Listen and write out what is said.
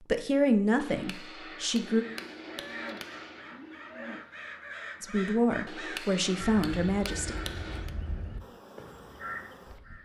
But hearing nothing, she grew to the boudoir, where she found Her Majesty.